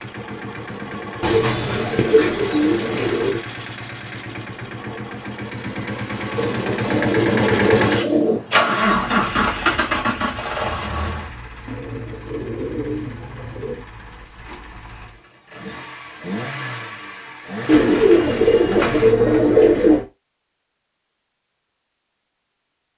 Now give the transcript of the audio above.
(no speech)